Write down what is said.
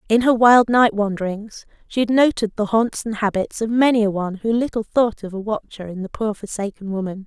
In her wild night wanderings, she had noted the haunts and habits of many a one who little thought of a watcher in the poor forsaken woman.